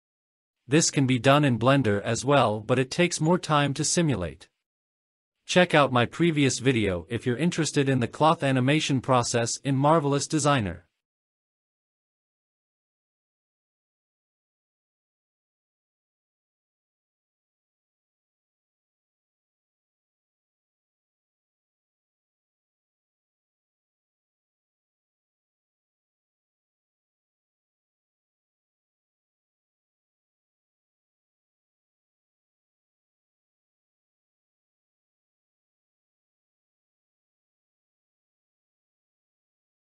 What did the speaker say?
This can be done in Blender as well, but it takes more time to simulate. Check out my previous video if you're interested in the cloth animation process in Marvelous Designer.